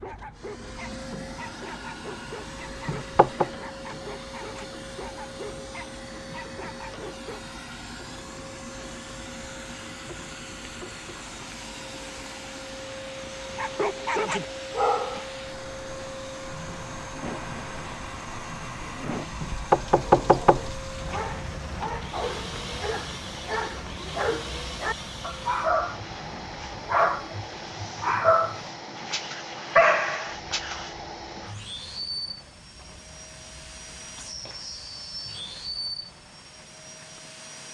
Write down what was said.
(no speech)